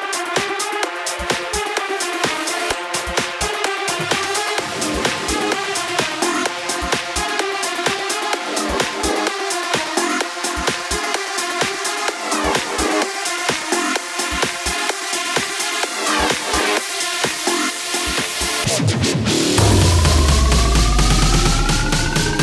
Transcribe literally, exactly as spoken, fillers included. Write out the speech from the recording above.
(no speech)